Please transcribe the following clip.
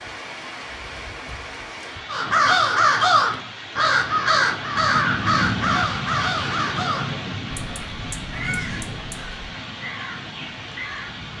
(no speech)